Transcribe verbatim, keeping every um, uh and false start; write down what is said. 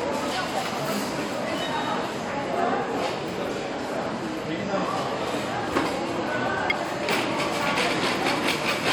(no speech)